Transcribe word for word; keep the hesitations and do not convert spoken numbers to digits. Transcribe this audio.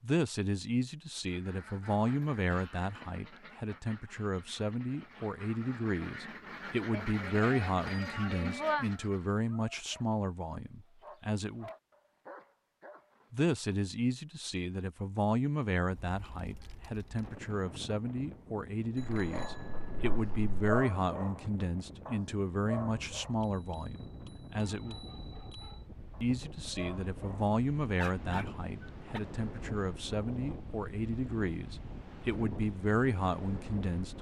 This, it is easy to see that if a volume of air at that height had a temperature of seventy or eighty degrees, it would be very hot when condensed into a very much smaller volume, as it This, it is easy to see that if a volume of air at that height had a temperature of seventy or eighty degrees, it would be very hot when condensed into a very much smaller volume, as it easy to see that if a volume of air at that height had a temperature of seventy or eighty degrees, it would be very hot when condensed